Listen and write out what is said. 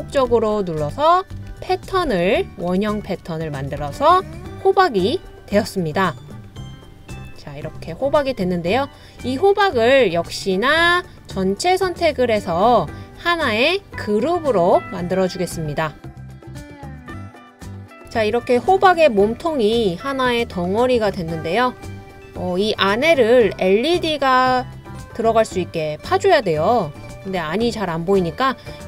쪽으로 눌러서 원형 패턴을 만들어서 호박이 되었습니다. 자, 이렇게 호박이 됐는데요. 이 호박을 역시나 전체 선택을 해서 하나의 그룹으로 만들어 주겠습니다. 자, 이렇게 호박의 몸통이 하나의 덩어리가 됐는데요. 이 안에를 LED가 들어갈 수 있게 파줘야 돼요. 근데 안이 잘 안 보이니까